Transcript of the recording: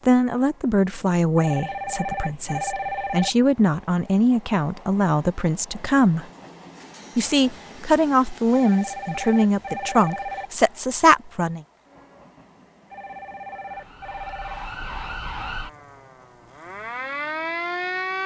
"Then let the bird fly away," said the princess, and she would not on any account allow the prince to come. You see, cutting off the limbs and trimming up the trunk sets the sap running.